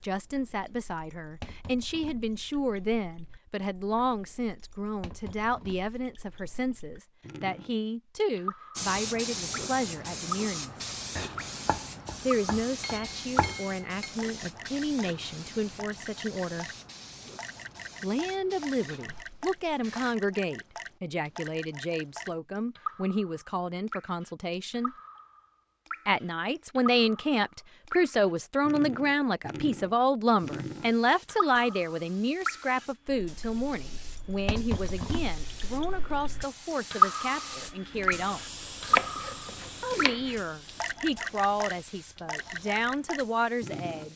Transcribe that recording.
Justin sat beside her, and she had been sure then, but had long since grown to doubt the evidence of her senses, that he, too, vibrated with pleasure at the nearness. There is no statute or enactment of any nation to enforce such an order. "Land of liberty, look at 'em congregate!" ejaculated Jabe Slocum when he was called in for consultation. At nights, when they encamped, Crusoe was thrown on the ground like a piece of old lumber, and left to lie there with a mere scrap of food till morning, when he was again thrown across the horse of his captor and carried on. "Come here!" He crawled, as he spoke, down to the water's edge,